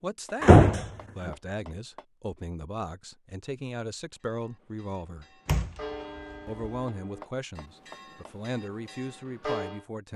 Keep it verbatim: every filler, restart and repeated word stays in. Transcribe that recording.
What's that?" laughed Agnes, opening the box and taking out a six-barreled revolver. Overwhelmed him with questions, but Philander refused to reply before